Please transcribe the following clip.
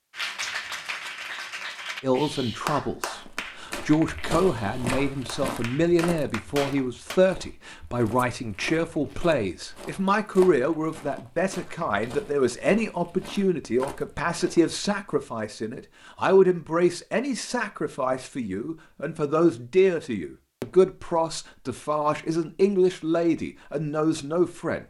Ills and troubles. George Cohan made himself a millionaire before he was 30 by writing cheerful plays. If my career were of that better kind that there was any opportunity or capacity of sacrifice in it, I would embrace any sacrifice for you and for those dear to you. A good Pros Defarge is an English lady and knows no French.